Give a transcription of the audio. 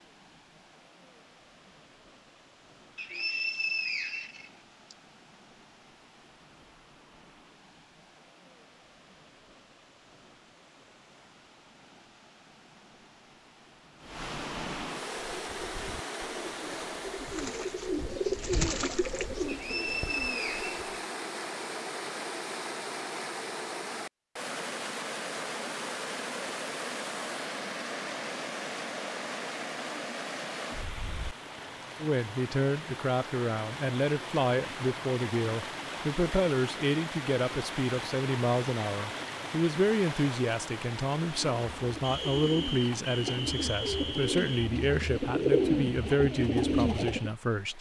When he turned the craft around and let it fly before the gale, the propellers aiding to get up a speed of 70 miles an hour. He was very enthusiastic, and Tom himself was not a little pleased at his own success, though certainly the airship had looked to be a very dubious proposition at first.